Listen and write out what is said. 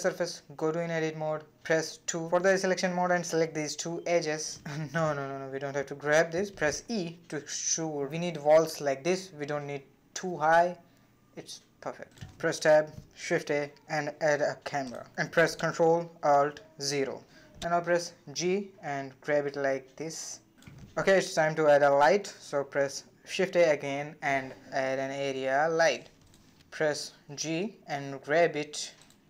surface, go to in edit mode, press 2 for the selection mode and select these two edges. No, we don't have to grab this. Press E to extrude. We need walls like this. We don't need too high. It's perfect. Press tab, shift A and add a camera and press Ctrl Alt 0 and now press G and grab it like this. Okay, it's time to add a light, so press shift A again and add an area light. Press G and grab it